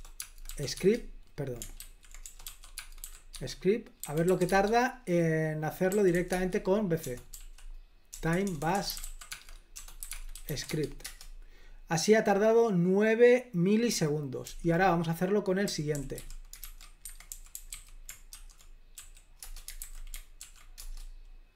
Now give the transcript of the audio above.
script, a ver lo que tarda en hacerlo directamente con BC. Time bash script. Así ha tardado 9 milisegundos. Y ahora vamos a hacerlo con el siguiente.